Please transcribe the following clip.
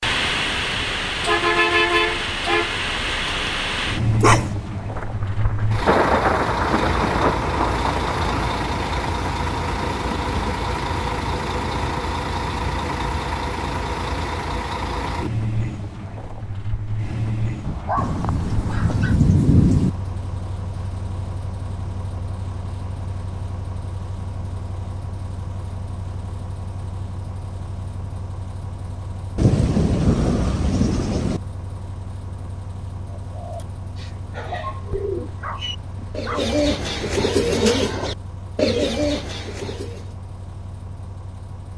(no speech)